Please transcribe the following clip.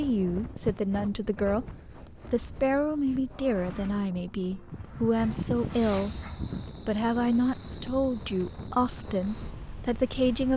you, said the nun to the girl, the sparrow may be dearer than I may be, who am so ill, but have I not told you often that the caging